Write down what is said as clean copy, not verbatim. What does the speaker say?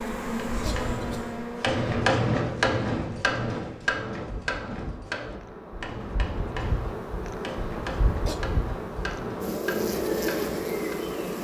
(no speech)